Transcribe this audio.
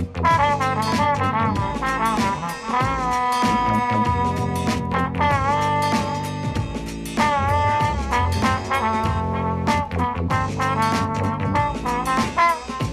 (no speech)